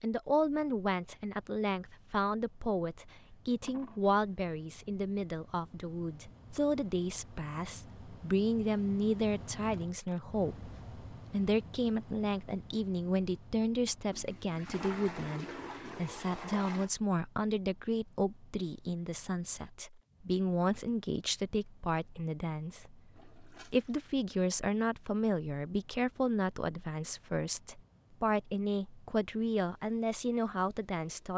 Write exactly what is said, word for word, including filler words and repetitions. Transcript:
And the old man went and at length found the poet eating wild berries in the middle of the wood. So the days passed, bringing them neither tidings nor hope. And there came at length an evening when they turned their steps again to the woodland, and sat down once more under the great oak tree in the sunset, being once engaged to take part in the dance. If the figures are not familiar, be careful not to advance first. Part in a quadrille unless you know how to dance